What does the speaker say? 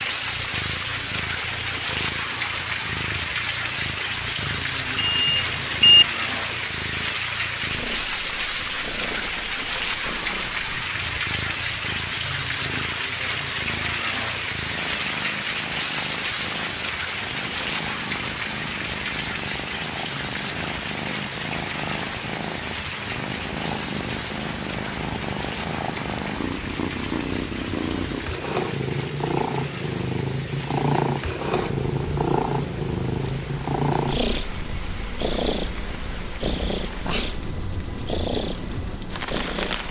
(no speech)